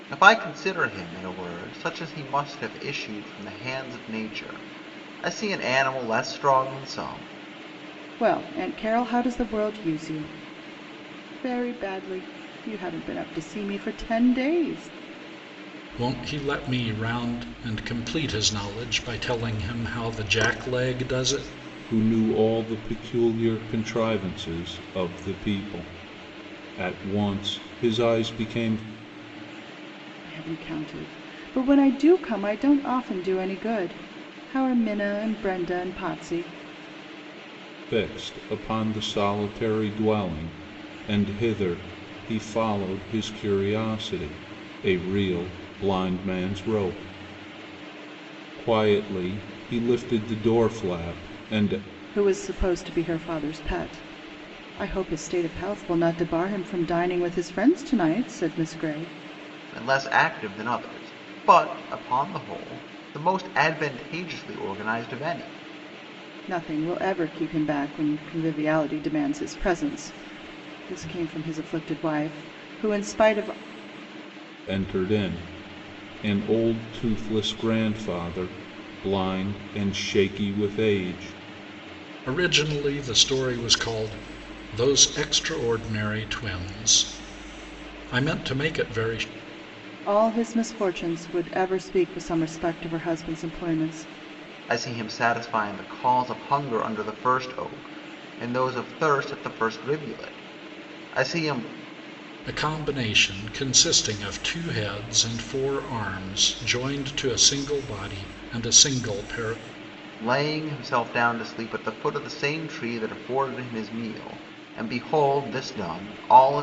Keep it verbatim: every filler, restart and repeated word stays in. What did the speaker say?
If I consider him, in a word, such as he must have issued from the hands of nature, I see an animal less strong than some. Well, Aunt Carol, how does the world use you? Very badly. You haven't been up to see me for ten days. Won't he let me round and complete his knowledge by telling him how the jackleg does it? Who knew all the peculiar contrivances of the people. At once his eyes became... I haven't counted, but when I do come I don't often do any good. How are Minna and Brenda and Potsy? Fixed upon the solitary dwelling, and hither he followed his curiosity, a real blind man's rope. Quietly he lifted the door flap, and... Who is supposed to be her father's pet? I hope his state of health will not debar him from dining with his friends tonight, said Miss Grey. And less active than others, but, upon the whole, the most advantageously organized of any. Nothing will ever keep him back when conviviality demands his presence. This came from his afflicted wife, who, in spite of... entered in. An old toothless grandfather, blind and shaky with age. Originally the story was called Those Extraordinary Twins. I meant to make it very... All his misfortunes would ever speak with some respect of her husband's employments. I see him satisfying the calls of hunger under the first oak, and those of thirst at the first rivulet. I see him... A combination consisting of two heads and four arms joined to a single body and a single pair... Laying himself down to sleep at the foot of the same tree that afforded him his meal, and behold, this done, all